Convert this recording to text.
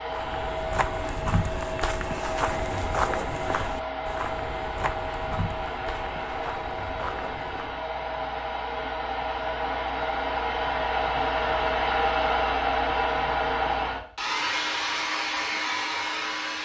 (no speech)